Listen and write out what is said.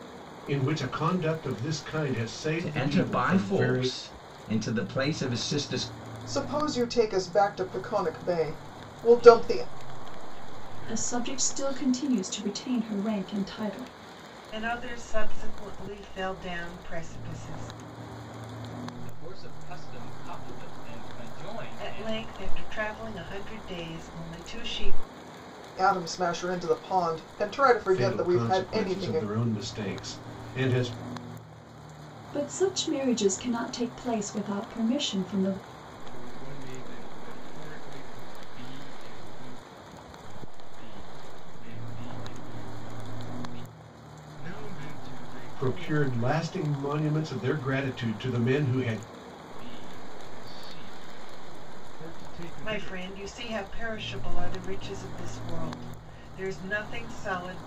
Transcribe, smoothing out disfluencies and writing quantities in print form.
in which a conduct of this kind has saved to enter by force into the place of his sister's. Suppose you take us back to Peconic Bay. We'll dump the... A subject still continues to retain her rank and title. And others subsequently fell down precipices. The course of custom coupled and conjoined. At length, after traveling 100 days, only 2 sheep. Atom smash her into the pond and try to forget that we've had anything of their own mistakes, and has. But such marriages cannot take place without permission from the. Procured lasting monuments of their gratitude to the men who had. My friend, you see how perishable are the riches of this world. There is nothing solid